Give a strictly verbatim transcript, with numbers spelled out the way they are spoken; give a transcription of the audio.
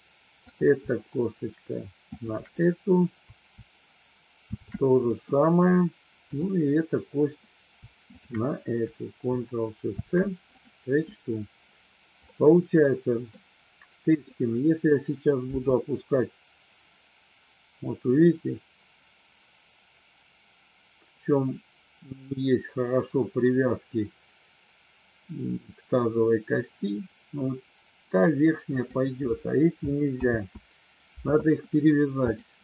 эта косточка на эту. То же самое. Ну и эта кость на эту. контрол-шифт-C. Прочту. Получается, тычками, если я сейчас буду опускать, вот увидите, в чем есть хорошо привязки к тазовой кости, ну, вот та верхняя пойдет, а эти нельзя. Надо их перевязать.